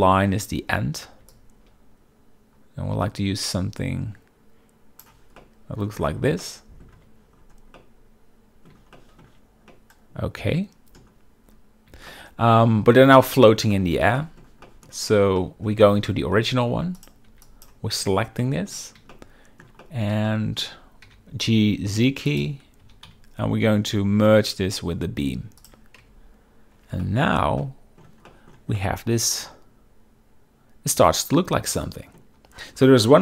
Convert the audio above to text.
line is the end. And we'd like to use something that looks like this. Okay. But they're now floating in the air. So we're going to the original one. We're selecting this and GZ key, and we're going to merge this with the beam. And now we have this. It starts to look like something. So there's one